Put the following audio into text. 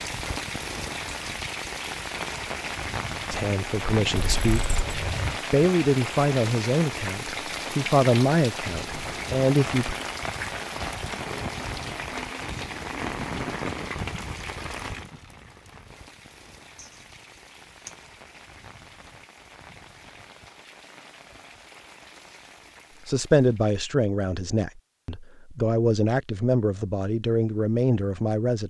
hand for permission to speak. Bailey didn't fight on his own account. He fought on my account. And if you... suspended by a string round his neck, though I was an active member of the body during the remainder of my residence.